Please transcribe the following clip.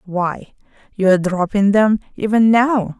Why? You're dropping them even now.